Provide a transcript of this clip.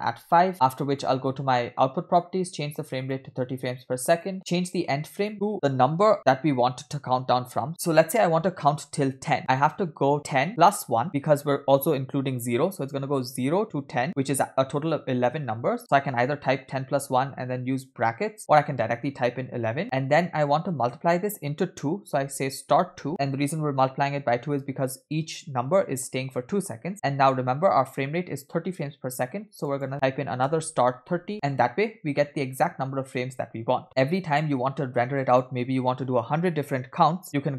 at 5, after which I'll go to my output properties, change the frame rate to 30 frames per second, change the end frame to the number that we want to count down from. So let's say I want to count till 10. I have to go 10 plus 1 because we're also including 0. So it's going to go 0 to 10, which is a total of 11 numbers. So I can either type 10 plus 1 and then use brackets, or I can directly type in 11. And then I want to multiply this into 2. So I say start 2. And the reason we're multiplying it by 2 is because each number is staying for 2 seconds. And now remember, our frame rate is 30 frames per second. So we're going to type in another start 30. And that way we get the exact number of frames that we want. Every time you want to render it out, maybe you want to do 100 different counts, you can